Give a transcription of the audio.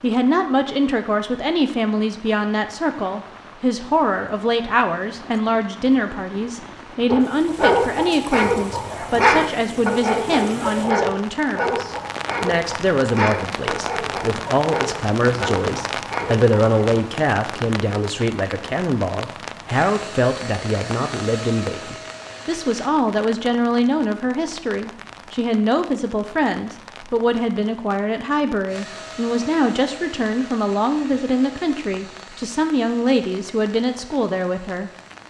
He had not much intercourse with any families beyond that circle. His horror of late hours and large dinner parties made him unfit for any acquaintance but such as would visit him on his own terms. Next, there was the marketplace, with all its clamorous joys, and when a runaway cab came down the street like a cannonball, Harold felt that he had not lived in vain. This was all that was generally known of her history. She had no visible friends but what had been acquired at Highbury, and was now just returned from a long visit in the country to some young ladies who had been at school there with her.